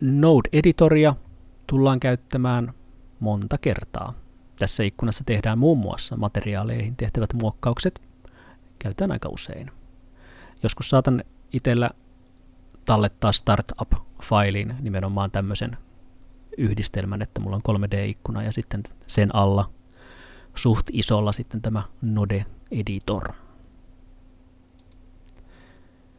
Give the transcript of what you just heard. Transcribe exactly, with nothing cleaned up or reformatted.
Node-editoria tullaan käyttämään monta kertaa. Tässä ikkunassa tehdään muun muassa materiaaleihin tehtävät muokkaukset. Käytetään aika usein. Joskus saatan itsellä tallettaa startup-failiin nimenomaan tämmöisen yhdistelmän, että mulla on kolme D-ikkuna ja sitten sen alla suht isolla sitten tämä Node Editor.